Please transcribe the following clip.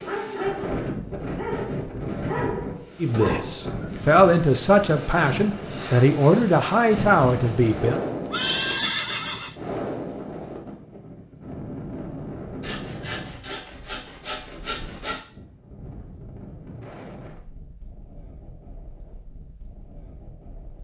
This fell into such a passion that he ordered a high tower to be built.